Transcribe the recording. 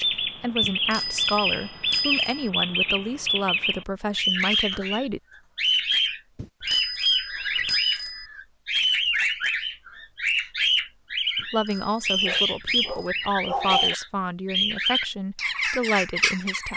and was an apt scholar, whom anyone with the least love for the profession might have delighted. Loving also his little pupil with all a father's fond yearning affection, delighted in his